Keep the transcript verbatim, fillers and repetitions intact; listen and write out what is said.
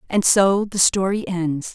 And so the story ends.